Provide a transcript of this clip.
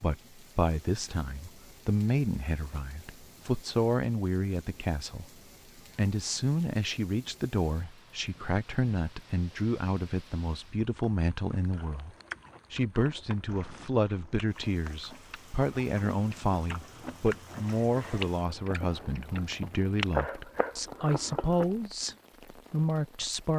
But by this time the maiden had arrived, footsore and weary, at the castle, and as soon as she reached the door she cracked her nut and drew out of it the most beautiful mantle in the world. She burst into a flood of bitter tears, partly at her own folly, but more for the loss of her husband, whom she dearly loved. "I suppose," remarked Sparkle,